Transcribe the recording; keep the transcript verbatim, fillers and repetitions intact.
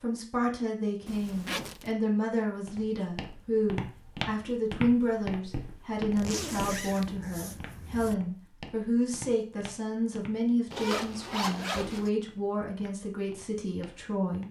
From Sparta they came, and their mother was Leda, who, after the twin brothers, had another child born to her, Helen, for whose sake the sons of many of Jason's friends were to wage war against the great city of Troy.